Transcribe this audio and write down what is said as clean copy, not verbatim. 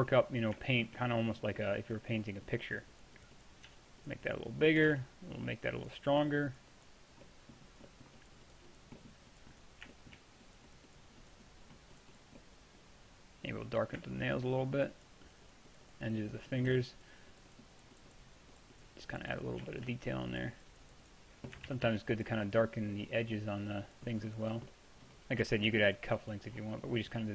work up, you know, paint kind of almost like if you were painting a picture. Make that a little bigger. We'll make that a little stronger. Maybe we'll darken up the nails a little bit. Edges of the fingers. Just kind of add a little bit of detail in there. Sometimes it's good to kind of darken the edges on the things as well. Like I said, you could add cufflinks if you want, but we just kind of